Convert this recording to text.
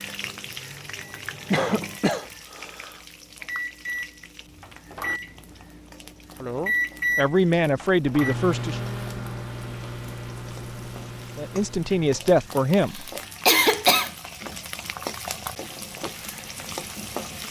Hello? Every man afraid to be the first to... Instantaneous death for him.